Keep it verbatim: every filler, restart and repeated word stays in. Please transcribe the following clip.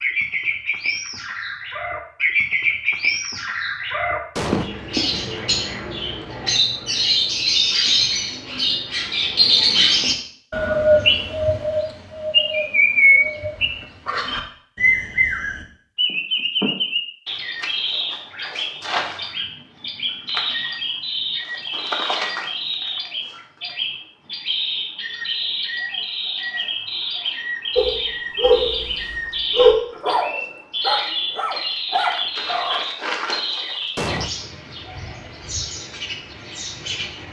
(no speech)